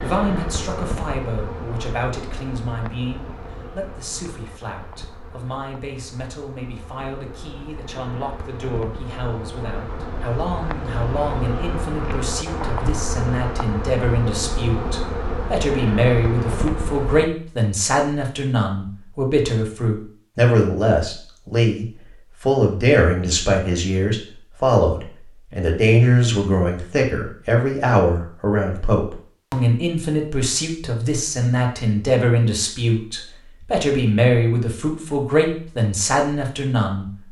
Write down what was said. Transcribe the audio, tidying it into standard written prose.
Vine had struck a fibre which about it clings my being. Let the Sufi flout of my base metal may be filed a key that shall unlock the door he howls without. How long in infinite pursuit of this and that endeavour and dispute? Better be merry with a fruitful grape than sadden after none, or bitter of fruit. Nevertheless, Lee, full of daring despite his years, followed, and the dangers were growing thicker every hour around Pope. In infinite pursuit of this and that endeavour and dispute, better be merry with a fruitful grape than sadden after none,